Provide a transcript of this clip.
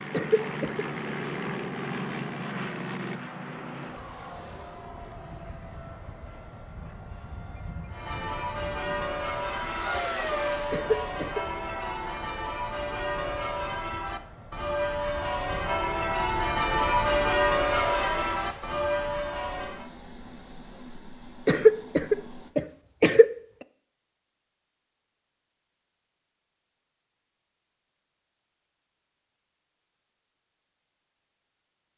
(no speech)